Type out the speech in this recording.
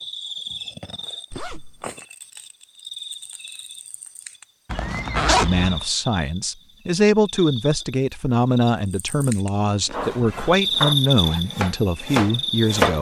A man of science is able to investigate phenomena and determine laws that were quite unknown until a few years ago.